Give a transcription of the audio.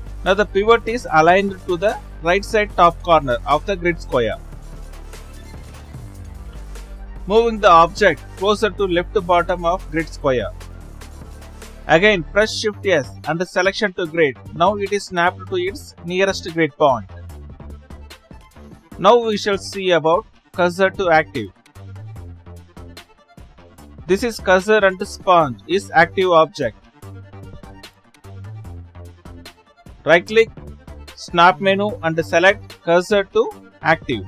Now the pivot is aligned to the right side top corner of the grid square. Moving the object closer to left bottom of grid square. Again press Shift S and selection to grid. Now it is snapped to its nearest grid point. Now we shall see about cursor to active. This is cursor and sponge is active object. Right click, snap menu and select cursor to active.